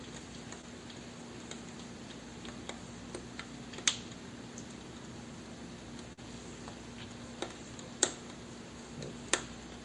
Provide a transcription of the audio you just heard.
(no speech)